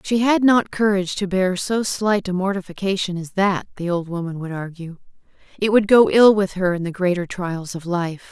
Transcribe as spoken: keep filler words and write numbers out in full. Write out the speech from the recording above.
She had not courage to bear so slight a mortification as that, the old woman would argue. It would go ill with her in the greater trials of life.